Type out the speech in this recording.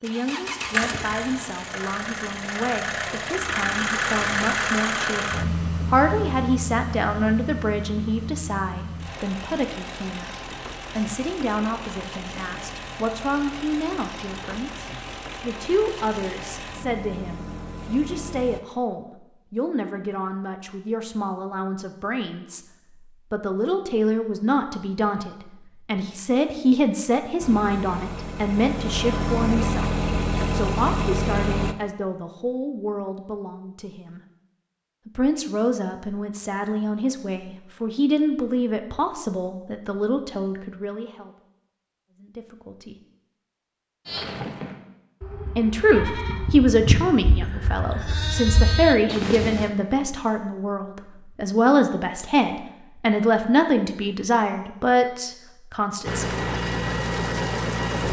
The youngest went by himself along his lonely way, but this time he felt much more cheerful. Hardly had he sat down under the bridge and heaved a sigh, than Puddocky came up, and sitting down opposite him, asked, "What's wrong with you now, dear Prince?" The two others said to him, "You just stay at home. You'll never get on much with your small allowance of brains." But the little tailor was not to be daunted, and he said he had set his mind on it, and meant to shift for himself. So off he started as though the whole world belonged to him. The Prince rose up and went sadly on his way, for he didn't believe it possible that the little toad could really help his present difficulty. In truth, he was a charming young fellow, since the fairy had given him the best heart in the world, as well as the best head, and had left nothing to be desired but constancy.